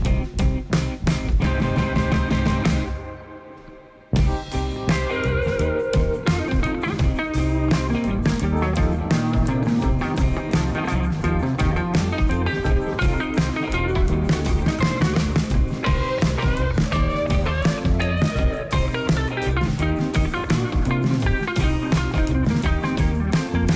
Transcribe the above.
(no speech)